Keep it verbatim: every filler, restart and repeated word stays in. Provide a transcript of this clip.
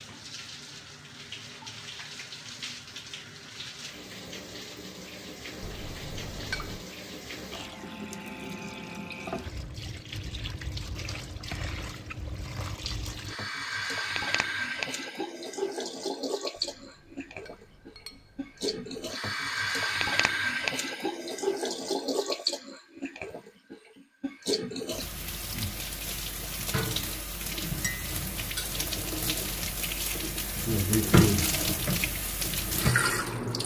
Very cool.